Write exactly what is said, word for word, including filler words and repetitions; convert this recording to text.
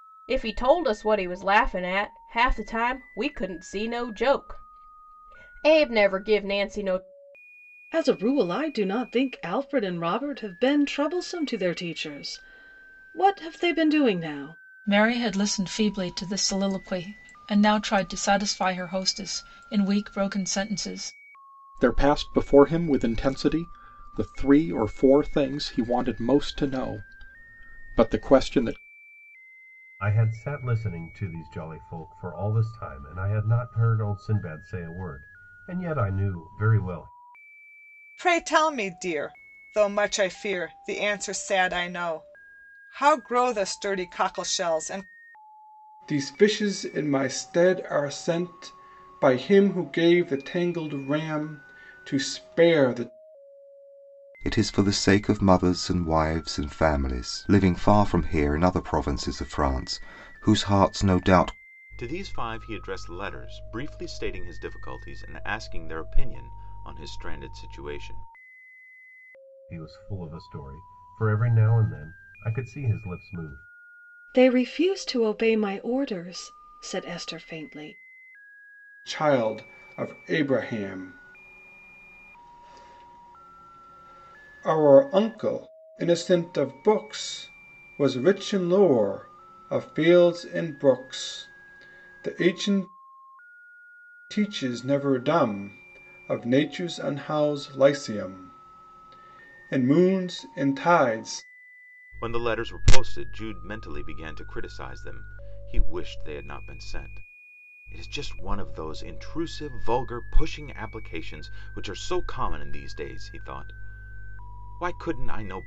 If he told us what he was laughin' at, half the time we couldn't see no joke. Abe never give Nancy no " As a rule I do not think Alfred and Robert have been troublesome to their teachers. What have they been doing now?" Mary had listened feebly to this soliloquy, and now tried to satisfy her hostess in weak, broken sentences. There passed before him with intensity the three or four things he wanted most to know. But the question that I had sat listening to these jolly folk for all this time, and I had not heard old Sinbad say a word, and yet I knew very well. "Pray tell me, dear, though much I fear the answer sad I know, how grow the sturdy cockle shells and " "These fishes in my stead are sent by him who gave the tangled ram to spare the " It is for the sake of mothers and wives and families living far from here in other provinces of France, whose hearts no doubt " To these five he addressed letters, briefly stating his difficulties and asking their opinion on his stranded situation. He was full of a story, for every now and then I could see his lips move. "They refuse to obey my orders," said Esther faintly. "Child of Abraham, our uncle, innocent of books, was rich in lore of fields and brooks. The ancient teaches never dumb of nature's unhoused Lyceum, and moons and tides." When the letters were posted, Jude mentally began to criticize them. He wished they had not been sent. It is just one of those intrusive, vulgar, pushing applications which are so common in these days, he thought. Why couldn't I know